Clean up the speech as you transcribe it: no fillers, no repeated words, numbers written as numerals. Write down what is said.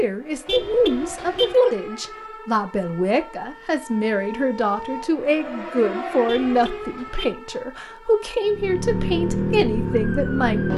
Here is the news of the village. La Belle Hueca has married her daughter to a good-for-nothing painter who came here to paint anything that might